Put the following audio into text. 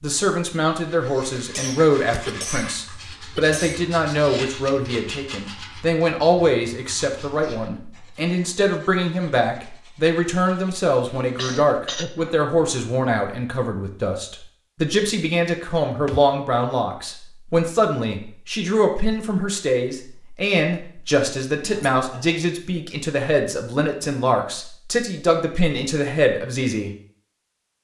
The servants mounted their horses and rode after the prince. But as they did not know which road he had taken, they went all ways except the right one. And instead of bringing him back, they returned themselves when it grew dark, with their horses worn out and covered with dust. The gypsy began to comb her long brown locks, when suddenly she drew a pin from her stays, and, just as the titmouse digs its beak into the heads of linnets and larks, Titty dug the pin into the head of Zizi.